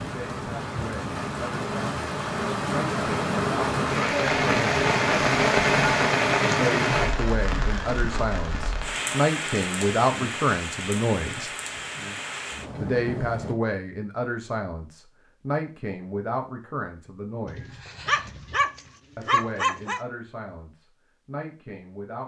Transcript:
Away in utter silence. Night came without recurrence of the noise. The day passed away in utter silence. Night came without recurrence of the noise. Passed away in utter silence. Night came without